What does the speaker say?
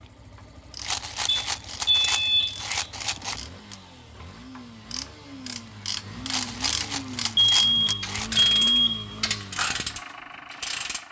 (no speech)